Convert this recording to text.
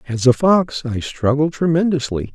As a fox, I struggled tremendously.